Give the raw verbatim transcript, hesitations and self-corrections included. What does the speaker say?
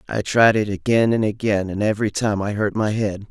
I tried it again and again, and every time I hurt my head.